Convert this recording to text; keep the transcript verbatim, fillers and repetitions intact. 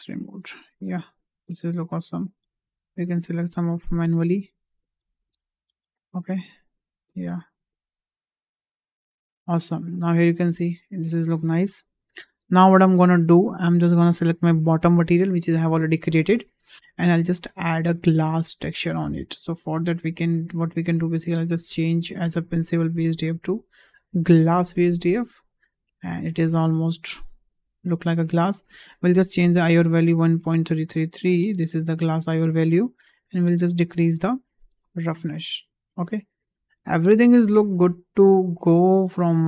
removed. Yeah, this will look awesome. We can select some of manually. Okay, yeah, awesome. Now here you can see this is look nice. Now what I'm gonna do, I'm just gonna select my bottom material, which is I have already created, and I'll just add a glass texture on it. So for that we can, what we can do basically, I'll just change as a principal V S D F to glass V S D F, and it is almost look like a glass. We'll just change the I O R value one point three three three. This is the glass I O R value, and we'll just decrease the roughness. Okay, everything is look good to go from